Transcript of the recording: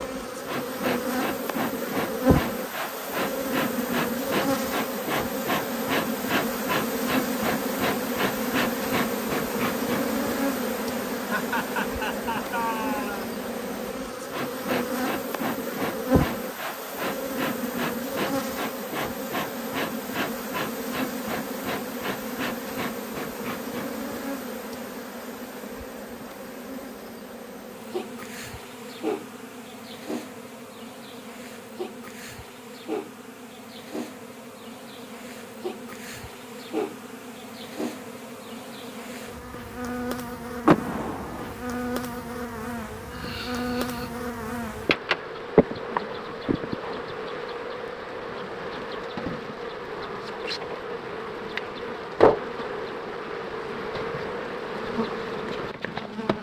(no speech)